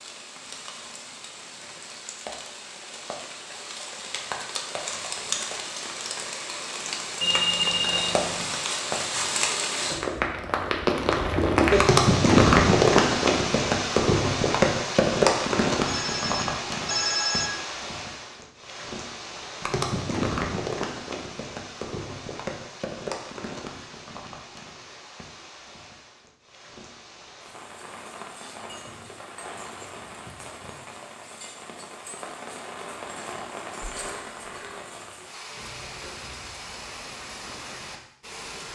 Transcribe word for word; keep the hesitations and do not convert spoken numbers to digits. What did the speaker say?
(no speech)